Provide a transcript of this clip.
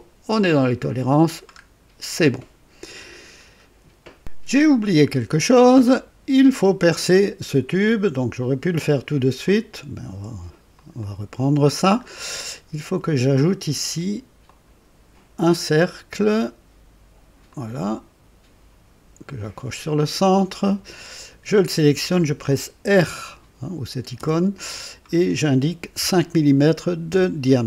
on est dans les tolérances, c'est bon. J'ai oublié quelque chose, il faut percer ce tube, donc j'aurais pu le faire tout de suite, ben on va reprendre ça. Il faut que j'ajoute ici un cercle, voilà, que j'accroche sur le centre. Je le sélectionne, je presse R, ou cette icône, et j'indique 5 mm de diamètre.